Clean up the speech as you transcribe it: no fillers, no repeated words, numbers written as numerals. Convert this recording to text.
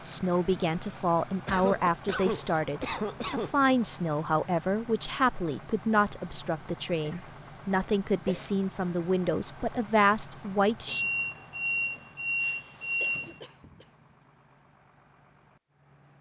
Snow began to fall an hour after they started. A fine snow, however, which happily could not obstruct the train. Nothing could be seen from the windows but a vast white sheet.